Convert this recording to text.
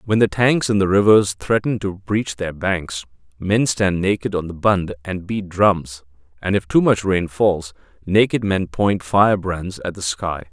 When the tanks in the rivers threaten to breach their banks, men stand naked on the bund and beat drums, and if too much rain falls, naked men point firebrands at the sky.